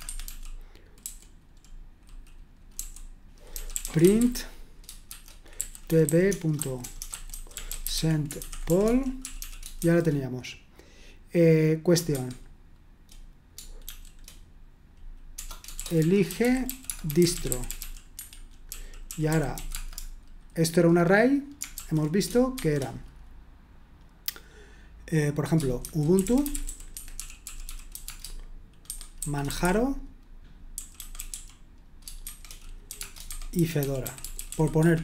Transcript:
print tb.sendPoll, ya la teníamos. Cuestión: elige distro. Y ahora, esto era un array, hemos visto que era, por ejemplo, Ubuntu, Manjaro y Fedora, por poner